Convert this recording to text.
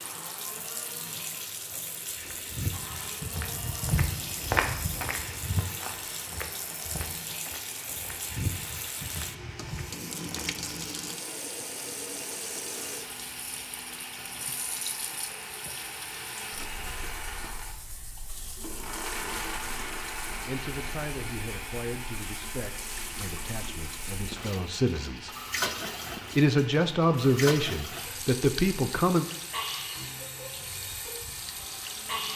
Into the title he had acquired to the respect and attachment of his fellow citizens. It is a just observation that the people come and